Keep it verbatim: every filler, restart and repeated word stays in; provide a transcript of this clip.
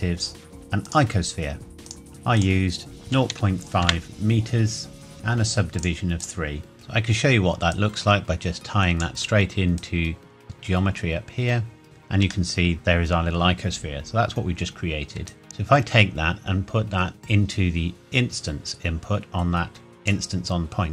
an icosphere. I used zero point five meters and a subdivision of three. So I can show you what that looks like by just tying that straight into geometry up here, and you can see there is our little icosphere. So that's what we just created. So if I take that and put that into the instance input on that instance on point,